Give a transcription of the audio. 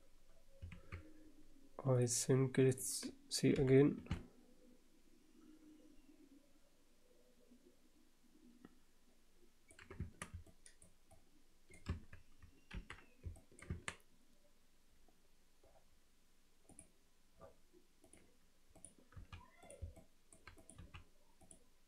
I think let's see again.